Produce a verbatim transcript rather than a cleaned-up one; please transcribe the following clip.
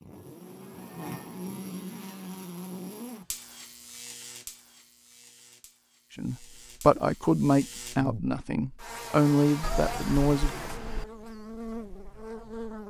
But I could make out nothing, only that the noise of